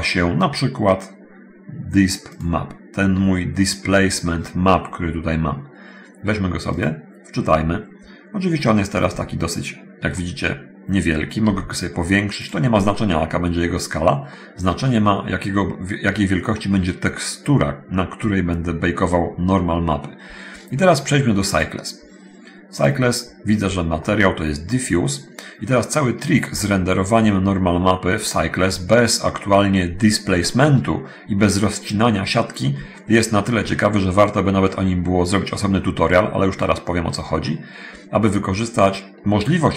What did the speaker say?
się na przykład disp map, ten mój displacement map, który tutaj mam. Weźmy go sobie, wczytajmy. Oczywiście on jest teraz taki dosyć, jak widzicie, niewielki. Mogę go sobie powiększyć. To nie ma znaczenia, jaka będzie jego skala. Znaczenie ma, jakiej wielkości będzie tekstura, na której będę bakeował normal mapy. I teraz przejdźmy do Cycles. Cycles, widzę, że materiał to jest diffuse. I teraz cały trik z renderowaniem normal mapy w Cycles bez aktualnie displacementu i bez rozcinania siatki jest na tyle ciekawy, że warto by nawet o nim było zrobić osobny tutorial, ale już teraz powiem, o co chodzi. Aby wykorzystać możliwość